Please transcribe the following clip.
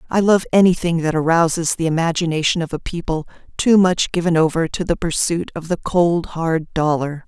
I love anything that arouses the imagination of a people too much given over to the pursuit of the cold, hard dollar.